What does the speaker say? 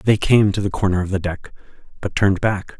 They came to the corner of the deck, but turned back.